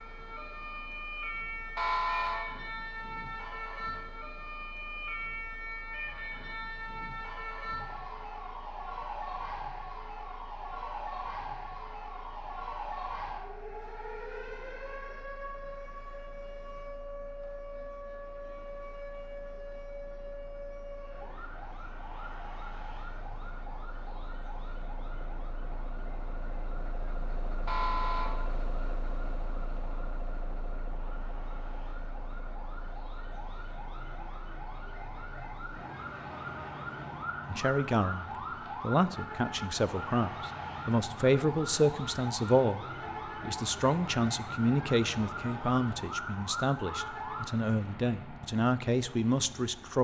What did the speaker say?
Cherry Garran, the latter catching several crabs. The most favourable circumstance of all is the strong chance of communication with Cape Armitage being established at an early date, but in our case we must risk trouble.